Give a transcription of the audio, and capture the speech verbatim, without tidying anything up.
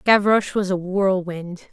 Gavroche was a whirlwind.